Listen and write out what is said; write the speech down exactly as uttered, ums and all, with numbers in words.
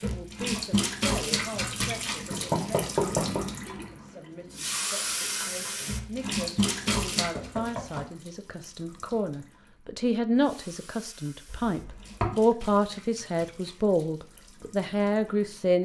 will be some very hard pressure that will make submit to such situation. Nicholas was sitting by the fireside in his accustomed corner, but he had not his accustomed pipe. The fore part of his head was bald, but the hair grew thin